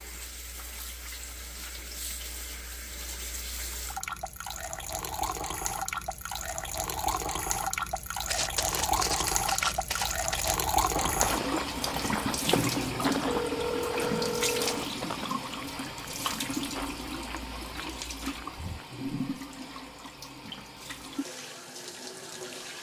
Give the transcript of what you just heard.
(no speech)